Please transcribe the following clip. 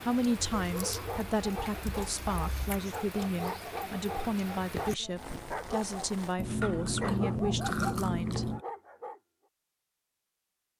How many times had that implacable spark lighted within him, and upon him by the bishop, dazzled him by force when he had wished to be blind.